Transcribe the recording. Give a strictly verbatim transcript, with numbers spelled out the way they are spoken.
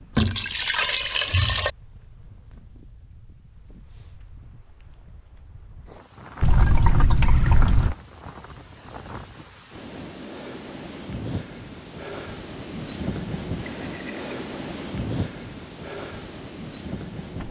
(no speech)